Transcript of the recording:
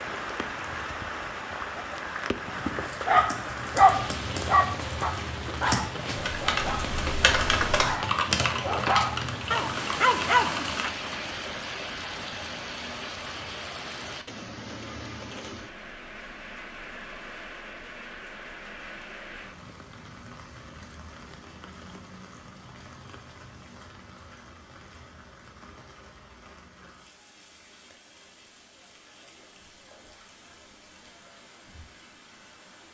(no speech)